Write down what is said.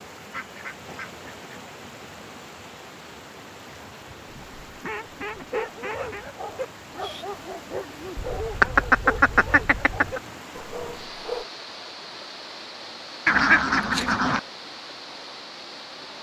(no speech)